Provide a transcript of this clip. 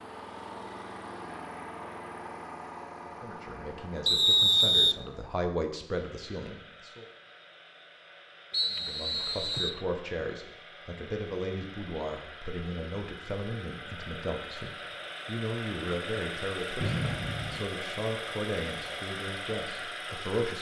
Furniture making as if different centers under the high white spread of the ceiling. Among a cluster of dwarf chairs, like a bit of a lady's boudoir, putting in a note of feminine and intimate delicacy. You know you were a very terrible person, a sort of Charlotte Corday in Schoolboy's dress, a ferocious